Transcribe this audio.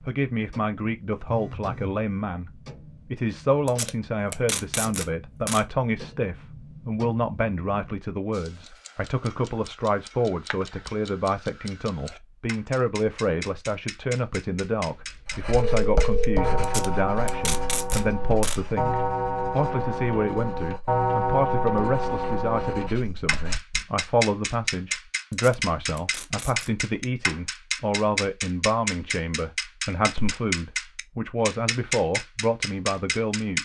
Forgive me if my Greek doth halt like a lame man. It is so long since I have heard the sound of it that my tongue is stiff, and will not bend rightly to the words. I took a couple of strides forward so as to clear the bisecting tunnel, being terribly afraid lest I should turn up it in the dark, if once I got confused as to the direction, and then paused to think. Partly to see where it went to, and partly from a restless desire to be doing something, I followed the passage. Dressed myself, I passed into the eating, or rather embalming chamber, and had some food, which was, as before, brought to me by the girl mute.